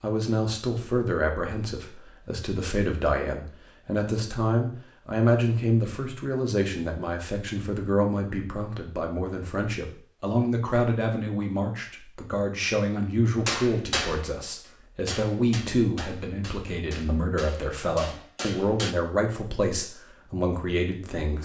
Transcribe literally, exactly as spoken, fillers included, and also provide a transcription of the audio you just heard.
I was now still further apprehensive as to the fate of Dian, and at this time I imagine came the first realization that my affection for the girl might be prompted by more than friendship. Along the crowded avenue we marched, the guards showing unusual cruelty towards us, as though we too had been implicated in the murder of their fellow. The world in their rightful place among created things.